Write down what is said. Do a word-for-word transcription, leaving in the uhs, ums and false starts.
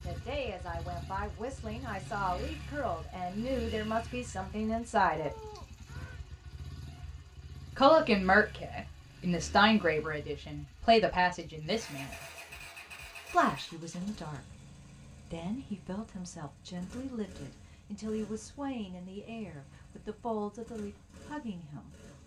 Today, as I went by whistling, I saw a leaf curled and knew there must be something inside it. Kullak and Mertke, in the Steingraber edition, play the passage in this manner. Flash, he was in the dark. Then he felt himself gently lifted until he was swaying in the air with the folds of the leaf hugging him,